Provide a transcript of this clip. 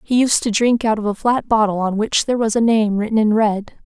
He used to drink out of a flat bottle on which there was a name written in red.